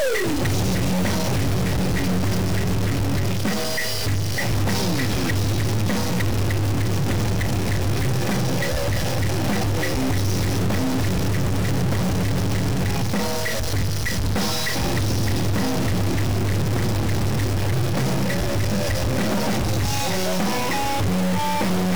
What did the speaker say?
(no speech)